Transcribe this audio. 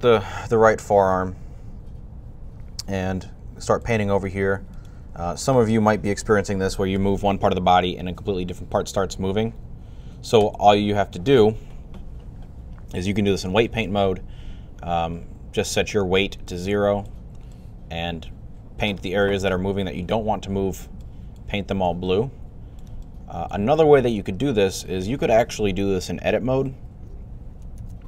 the right forearm and start painting over here. Some of you might be experiencing this where you move one part of the body and a completely different part starts moving. So all you have to do is you can do this in weight paint mode. Just set your weight to 0 and paint the areas that are moving that you don't want to move, paint them all blue. Another way that you could do this is you could actually do this in edit mode.